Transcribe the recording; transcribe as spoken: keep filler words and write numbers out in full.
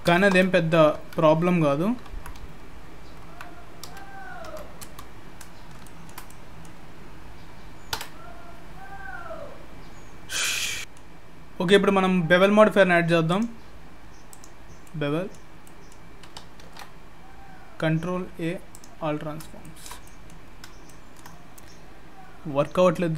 కానీ అదేం పెద్ద ప్రాబ్లం కాదు. ఓకే, ఇప్పుడు మనం బెవెల్ మోడిఫైయర్ని యాడ్ చేద్దాం. Bevel control A all transforms work అవ్వట్లేదు.